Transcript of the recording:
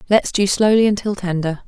Let's stew slowly until tender.